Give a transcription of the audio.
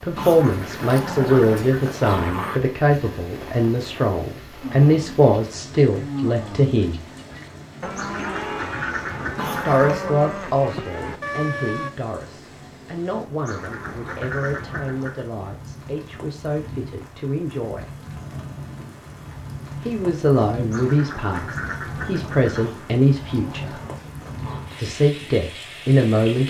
Performance makes a world of its own for the capable and the strong, and this was still left to him. Doris loved Oswald, and he Doris, and not one of them would ever attain the delights each was so fitted to enjoy. He was alone with his past, his present and his future, to seek death in a moment